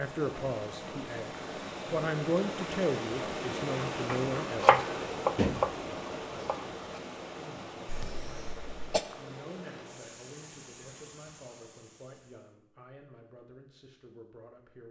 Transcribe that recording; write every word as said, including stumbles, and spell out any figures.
After a pause, he added, "What I'm going to tell you is known to no one else. You know now that owing to the death of my father when quite young, I and my brother and sister were brought up here